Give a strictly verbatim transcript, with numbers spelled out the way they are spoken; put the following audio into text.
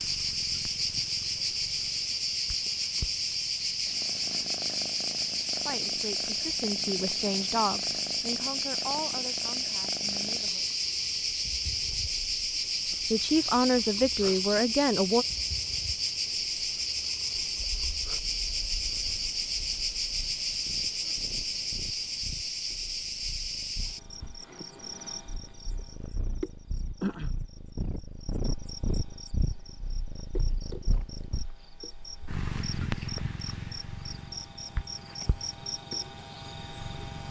Fight with great consistency with strange dogs, and conquer all other tomcats in the neighborhood. The chief honors of victory were again awarded.